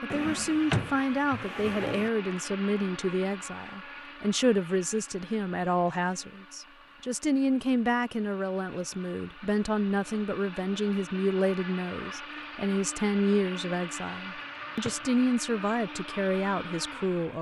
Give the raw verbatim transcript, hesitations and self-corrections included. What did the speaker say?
But they were soon to find out that they had erred in submitting to the exile, and should have resisted him at all hazards. Justinian came back in a relentless mood, bent on nothing but revenging his mutilated nose and his ten years of exile. Justinian survived to carry out his cruel